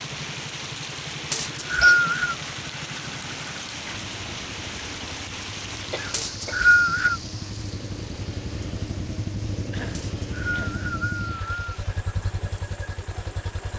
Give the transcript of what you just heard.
(no speech)